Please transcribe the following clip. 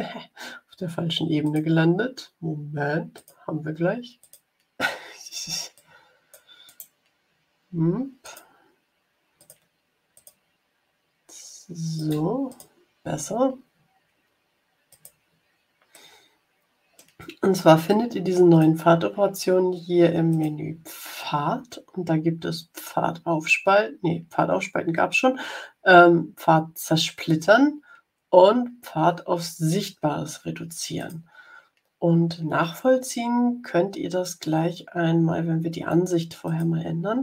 Auf der falschen Ebene gelandet. Moment, haben wir gleich. So, besser. Und zwar findet ihr diese neuen Pfadoperationen hier im Menü Pfad. Und da gibt es Pfad aufspalten. Nee, Pfad aufspalten gab es schon. Pfad zersplittern und Pfad auf Sichtbares reduzieren. Und nachvollziehen könnt ihr das gleich einmal, wenn wir die Ansicht vorher mal ändern.